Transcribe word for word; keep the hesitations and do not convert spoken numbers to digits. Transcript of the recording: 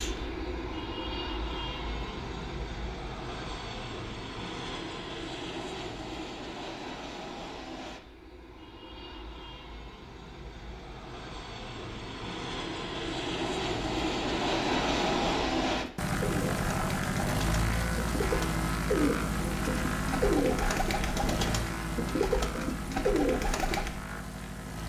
(no speech)